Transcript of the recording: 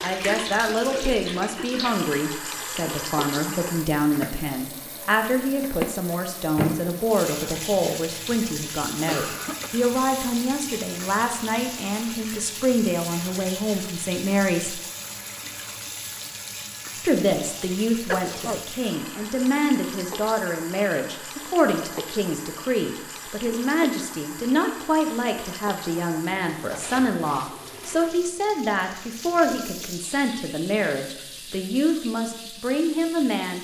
"I guess that little pig must be hungry," said the farmer, looking down in the pen, after he had put some more stones and a board over the hole where Squinty had gotten out. "We arrived home yesterday, and last night Anne came to Springdale on her way home from St. Mary's." After this, the youth went to the king and demanded his daughter in marriage, according to the king's decree. But his majesty did not quite like to have the young man for a son-in-law, so he said that before he could consent to the marriage, the youth must bring him a man